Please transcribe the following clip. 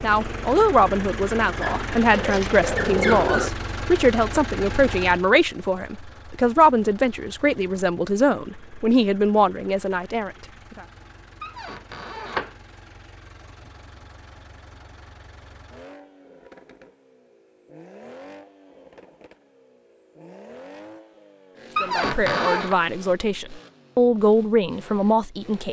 Now, although Robin Hood was an outlaw and had transgressed the king's laws, Richard held something approaching admiration for him, because Robin's adventures greatly resembled his own, when he had been wandering as a knight-errant. By prayer or divine exhortation. Old gold ring from a moth-eaten cave.